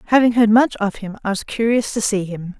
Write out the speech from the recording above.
Having heard much of him, I was curious to see him.